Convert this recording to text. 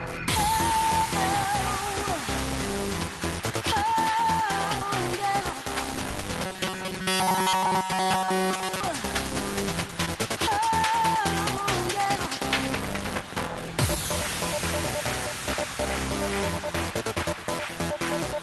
(no speech)